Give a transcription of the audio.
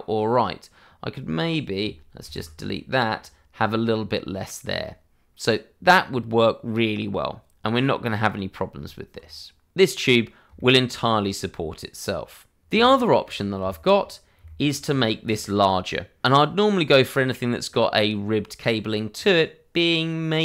all right. I could maybe, let's just delete that, have a little bit less there. So that would work really well, and we're not going to have any problems with this. This tube will entirely support itself. The other option that I've got is to make this larger, and I'd normally go for anything that's got a ribbed cabling to it, being maybe